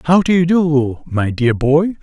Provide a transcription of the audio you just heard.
How do you do, my dear boy?